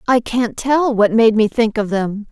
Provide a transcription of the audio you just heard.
I can't tell what made me think of them.